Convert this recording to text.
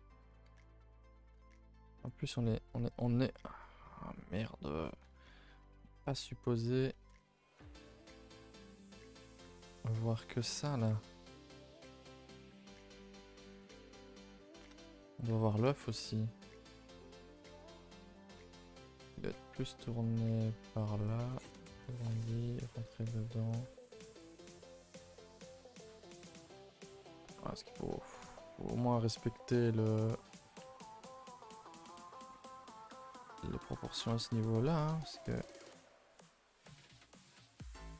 En plus on est... Oh, merde. Pas supposé voir que ça là. On doit voir l'œuf aussi. Il doit être plus tourné par là. Grandir, rentrer dedans. Est-ce qu'il faut au moins respecter les proportions à ce niveau-là, hein, parce que